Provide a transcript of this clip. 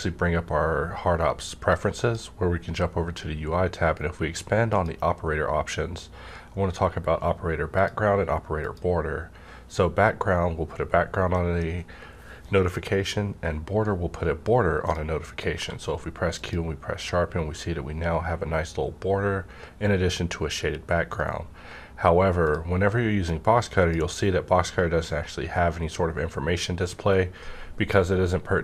bring up our HardOps preferences where we can jump over to the UI tab, and if we expand on the operator options, I want to talk about operator background and operator border. So background, we'll put a background on the notification, and border, we'll put a border on a notification. So if we press Q and we press sharpen, we see that we now have a nice little border in addition to a shaded background. However, whenever you're using Boxcutter, you'll see that Boxcutter doesn't actually have any sort of information display because it isn't pertinent